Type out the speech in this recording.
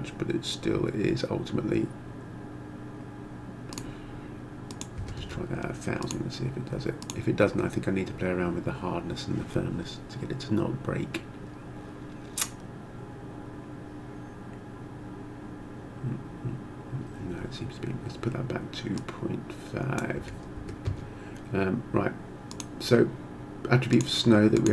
but it is ultimately. Let's try that at 1000 and see if it does it. If it doesn't, I think I need to play around with the hardness and the firmness to get it to not break. No, it seems to be. Let's put that back to 0.5. Right. So attribute for snow that we